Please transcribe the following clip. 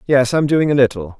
Yes, I'm doing a little.